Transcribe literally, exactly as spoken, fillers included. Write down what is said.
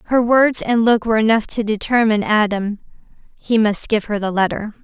Her words and look were enough to determine Adam. He must give her the letter.